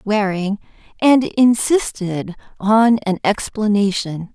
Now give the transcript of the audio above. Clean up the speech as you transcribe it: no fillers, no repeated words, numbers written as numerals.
wearing and insisted on an explanation.